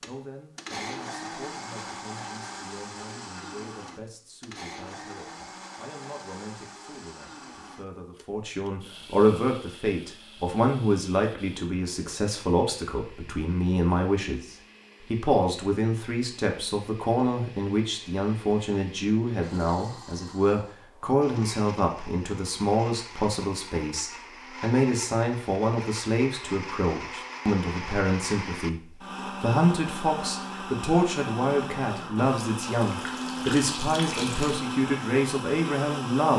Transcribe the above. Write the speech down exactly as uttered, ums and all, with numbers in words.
Know then that there is important applications beyond hand in the way that best suit your character. I am not romantic fool enough to further the fortune or avert the fate of one who is likely to be a successful obstacle between me and my wishes. He paused within three steps of the corner in which the unfortunate Jew had now, as it were, coiled himself up into the smallest possible space, and made a sign for one of the slaves to approach, a moment of apparent sympathy. The hunted fox, the tortured wild cat, loves its young. The despised and persecuted race of Abraham loves